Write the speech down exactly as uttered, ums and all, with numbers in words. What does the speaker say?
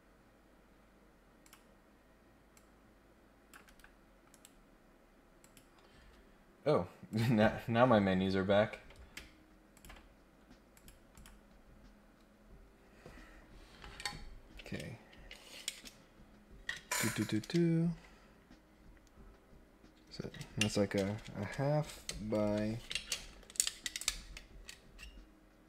Oh, now, now my menus are back. Okay. Do, do, do, do. So that's like a, a half by